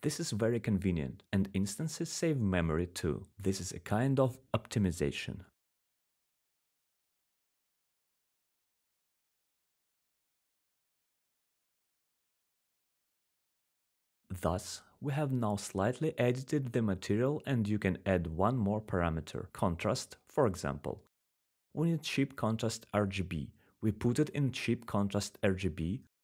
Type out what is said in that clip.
This is very convenient, and instances save memory too. This is a kind of optimization. Thus, we have now slightly edited the material, and you can add one more parameter, contrast, for example. We need cheap contrast RGB. We put it in cheap contrast RGB,